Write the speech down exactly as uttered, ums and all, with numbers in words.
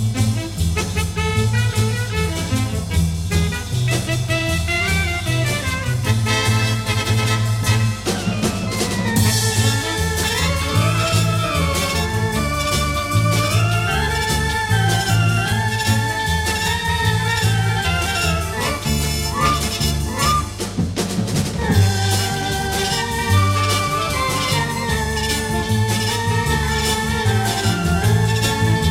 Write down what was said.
(no speech)